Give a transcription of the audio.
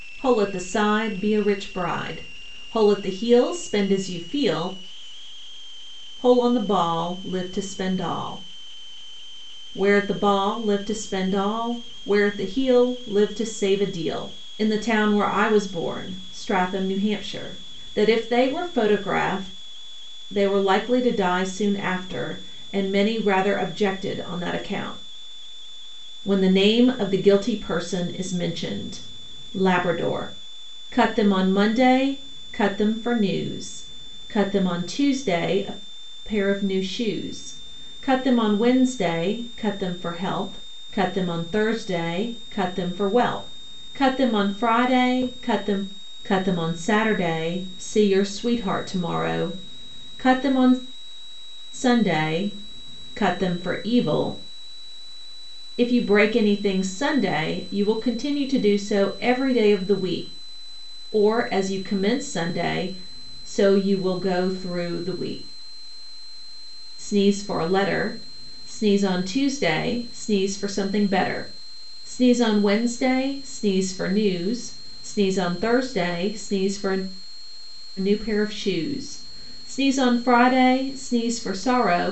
Hole at the side, be a rich bride. Hole at the heels, spend as you feel. Hole on the ball, live to spend all. Wear at the ball, live to spend all. Wear at the heel, live to save a deal. In the town where I was born, Stratham, New Hampshire, that if they were photographed, they were likely to die soon after, and many rather objected on that account. When the name of the guilty person is mentioned, Labrador. Cut them on Monday, cut them for news. Cut them on Tuesday, a pair of new shoes. Cut them on Wednesday, cut them for health. Cut them on Thursday, cut them for wealth. Cut them on Friday, cut them on Saturday, see your sweetheart tomorrow. Cut them on Sunday, cut them for evil. If you break anything Sunday, you will continue to do so every day of the week, or as you commence Sunday, so you will go through the week. Sneeze for a letter. Sneeze on Tuesday, sneeze for something better. Sneeze on Wednesday, sneeze for news. Sneeze on Thursday, sneeze for a new pair of shoes. Sneeze on Friday, sneeze for sorrow.